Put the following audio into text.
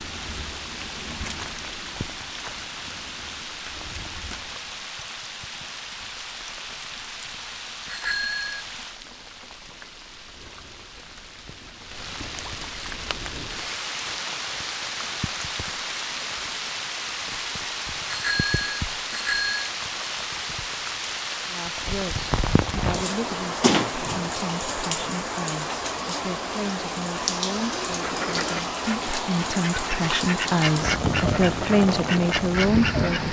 Intense passionate eyes, as their flames of nature roam through